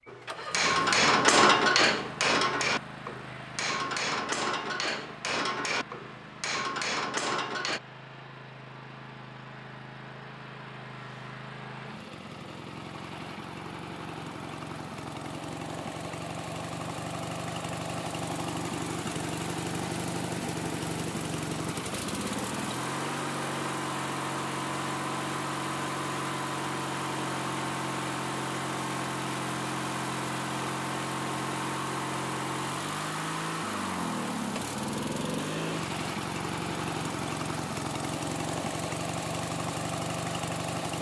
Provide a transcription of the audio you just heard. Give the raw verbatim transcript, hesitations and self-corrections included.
(no speech)